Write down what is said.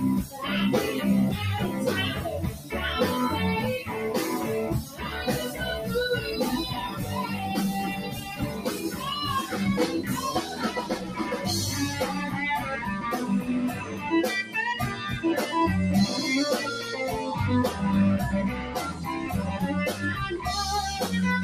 (no speech)